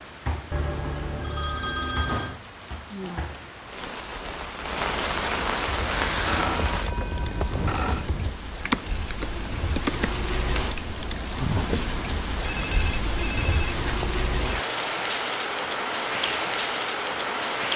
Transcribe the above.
(no speech)